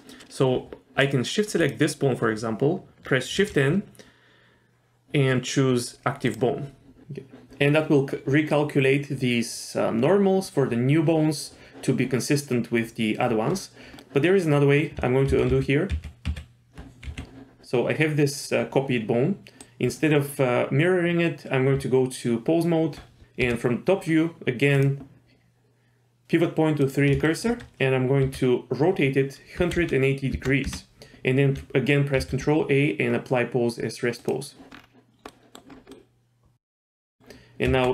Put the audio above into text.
So I can shift select this bone, for example, press Shift N and choose active bone. Okay. And that will recalculate these normals for the new bones to be consistent with the other ones. But there is another way I'm going to undo here. So I have this copied bone. Instead of mirroring it, I'm going to go to pose mode, and from top view, again, pivot point to 3D cursor, and I'm going to rotate it 180 degrees. And then again, press Ctrl A and apply pose as rest pose. And now